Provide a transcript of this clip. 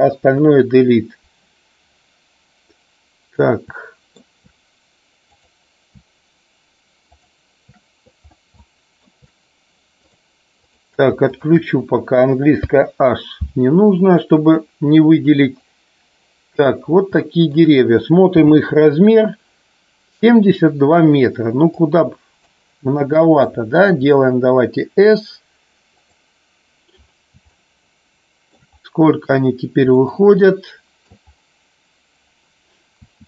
остальное delete. Так. Так, отключу пока английское H не нужно, чтобы не выделить. Так, вот такие деревья. Смотрим их размер. 72 метра. Ну, куда многовато, да? Делаем, давайте, S. Сколько они теперь выходят?